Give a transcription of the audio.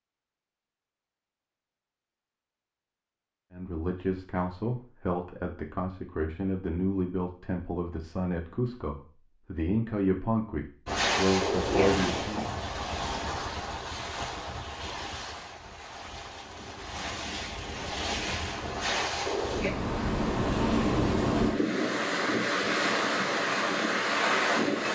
and religious council held at the consecration of the newly built Temple of the Sun at Cusco. The Inca Yupanqui rose before the